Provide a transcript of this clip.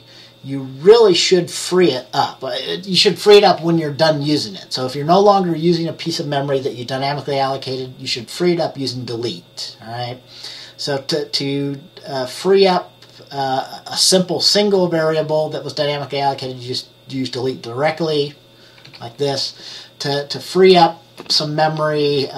you really should free it up. You should free it up when you're done using it. So if you're no longer using a piece of memory that you dynamically allocated, you should free it up using delete. All right. So to free up a simple single variable that was dynamically allocated, you just use delete directly, like this. To free up some memory